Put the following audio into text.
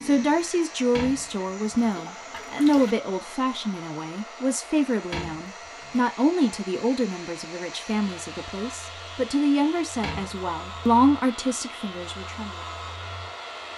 So Darcy's jewelry store was known, and though a bit old-fashioned in a way, was favorably known, not only to the older members of the rich families of the place, but to the younger set as well. Long artistic fingers were trembling.